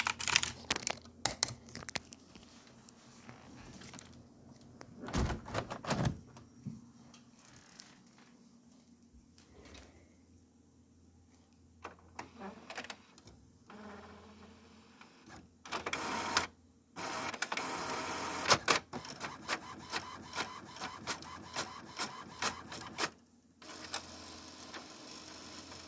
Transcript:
(no speech)